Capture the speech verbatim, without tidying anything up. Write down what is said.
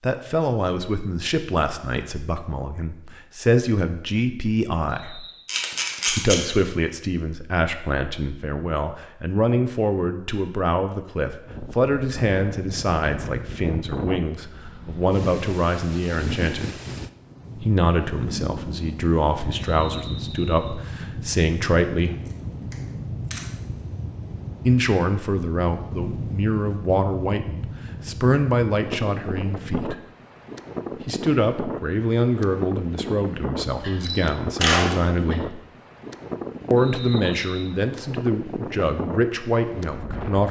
"That fellow I was with in the ship last night," said Buck Mulligan, "says you have G P I." He tugged swiftly at Stephen's ash plant in farewell, and running forward to a brow of the cliff, fluttered his hands at his sides like fins or wings of one about to rise in the air and chanted. He nodded to himself as he drew off his trousers and stood up, saying tritely, "Inshore and further out, the mirror of water whitened, spurned by light-shod hurrying feet." He stood up, gravely ungirdled, and disrobed himself of his gown, saying resignedly, "Pour into the measure and thence into the jug rich white milk, not